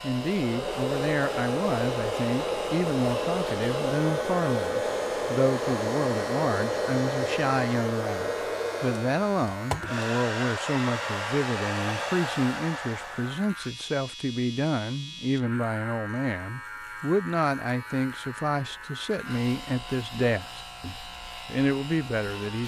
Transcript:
Indeed, over there I was, I think, even more talkative than Farlow, though to the world at large I was a shy young rabbit. But that alone, in a world where so much of vivid and increasing interest presents itself to be done, even by an old man, would not, I think, suffice to set me at this desk. And it will be better that he